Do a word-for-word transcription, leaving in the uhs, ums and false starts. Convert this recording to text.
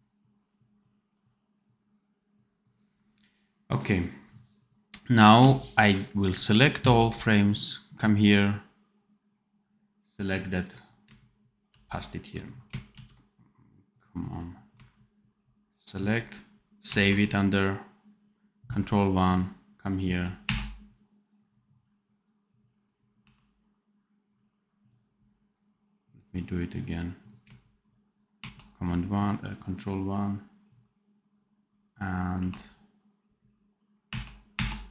Okay, now I will select all frames, come here, select that, paste it here. Come on, select, save it under control one, come here. Let me do it again. Command one, uh, control one, and